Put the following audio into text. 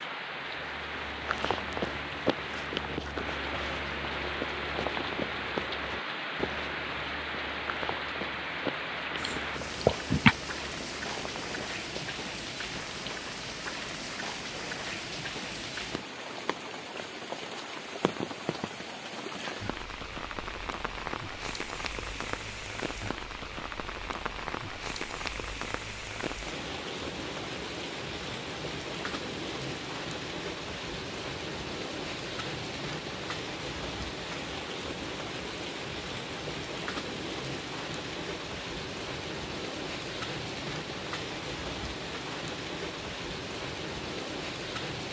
(no speech)